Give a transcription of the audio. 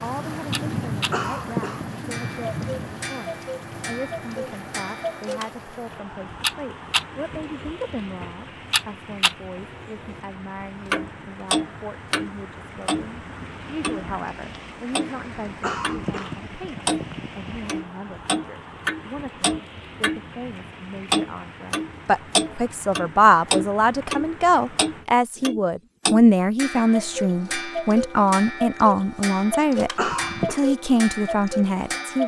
all they had to think was right now to get destroyed. In this condition thought, they had to pull from place to place. What made you think of them, Rob? Asked one of the boys, looking admiringly around 14 who had just spoken. Usually, however, when he was not inside the he was on a paint, and he had a number of teachers. One of them was the famous Major Andre. But Quicksilver Bob was allowed to come and go as he would. When there he found the stream, went on and on alongside of it, till he came to the fountain head.